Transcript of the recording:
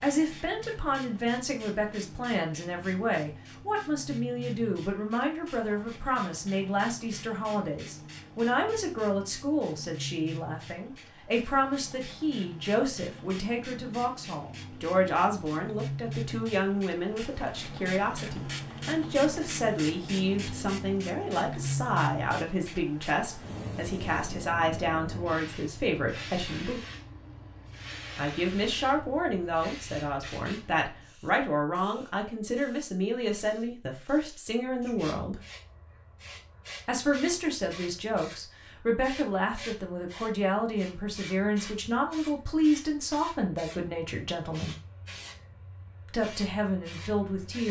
As if bent upon advancing Rebecca's plans in every way, what must Amelia do but remind her brother of a promise made last Easter holidays. "When I was a girl at school," said she, laughing, "a promise that he, Joseph, would take her to Vauxhall." George Osborne looked at the two young women with a touched curiosity, and Joseph Sedley heaved something very like a sigh out of his big chest as he cast his eyes down towards his favourite hessian boot. "I give Miss Sharp warning, though," said Osborne, "that, right or wrong, I consider Miss Amelia Sedley the first singer in the world." As for Mr. Sedley's jokes, Rebecca laughed at them with a cordiality and perseverance which not a little pleased and softened that good-natured gentleman. Up to heaven and filled with tears.